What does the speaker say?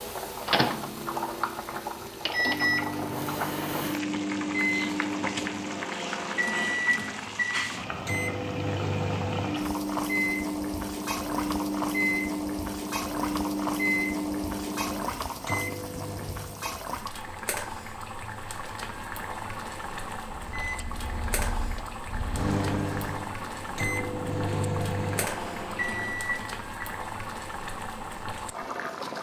(no speech)